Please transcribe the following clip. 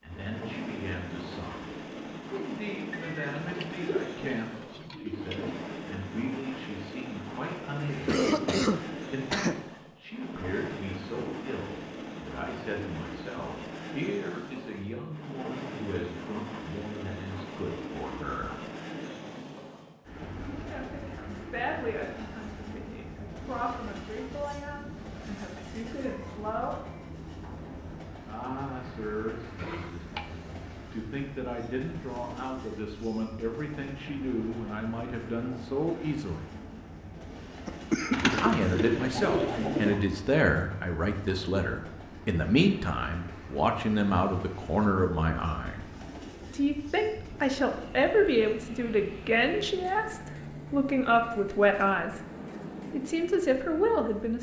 And then she began to sob. "Indeed, madame, indeed I can't," she said, and really she seemed quite unable. In fact, she appeared to be so ill that I said to myself, "Here is a young woman who has drunk more than is good for her." Badly I sometimes behave. Cross and ungrateful I am, and how stupid and slow. "Ah, sir, to think that I didn't draw out of this woman everything she knew when I might have done so easily. I entered it myself, and it is there I write this letter. In the meantime, watching them out of the corner of my eye." "Do you think I shall ever be able to do it again?" she asked, looking up with wet eyes. It seemed as if her will had been